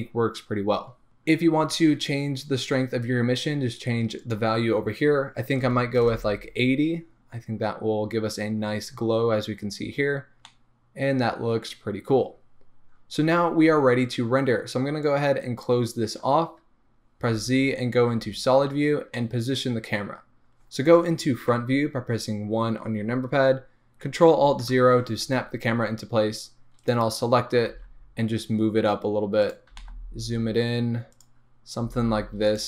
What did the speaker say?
works pretty well. If you want to change the strength of your emission, just change the value over here. I think I might go with like 80. I think that will give us a nice glow, as we can see here. And that looks pretty cool. So now we are ready to render. So I'm going to go ahead and close this off, press Z and go into solid view and position the camera. So go into front view by pressing 1 on your number pad, Control-Alt-0 to snap the camera into place. Then I'll select it and just move it up a little bit, zoom it in, something like this.